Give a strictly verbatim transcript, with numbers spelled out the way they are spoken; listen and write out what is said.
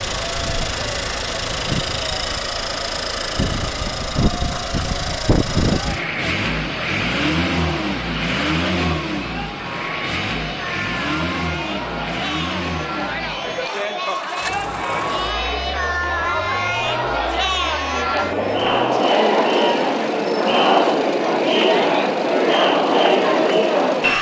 (no speech)